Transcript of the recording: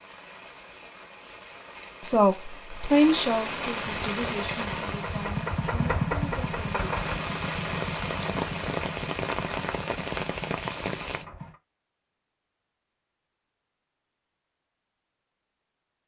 12. Plain shell squid with derivations of the terms commercially preferable.